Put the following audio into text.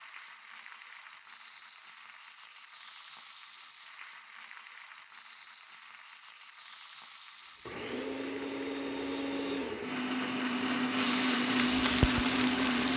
(no speech)